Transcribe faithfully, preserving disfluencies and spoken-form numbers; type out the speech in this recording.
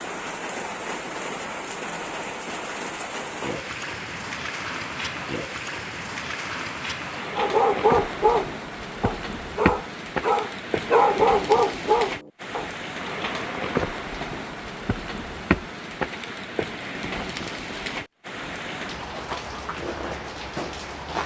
(no speech)